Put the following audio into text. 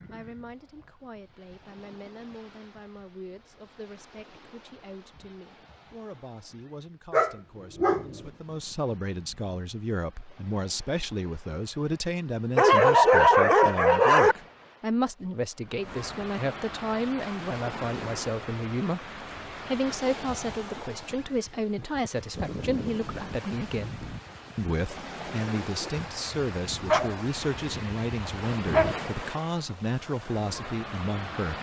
I reminded him quietly by my manner more than by my words of the respect which he owed to me. Laura Bassi was in constant correspondence with the most celebrated scholars of Europe, and more especially with those who had attained eminence in her special field of work. I must investigate this when I have the time and when I find myself in the humour. Having so far settled the question to his own entire satisfaction, he looked up at me again. With, and the distinct service which her researches and writings rendered for the cause of natural philosophy among her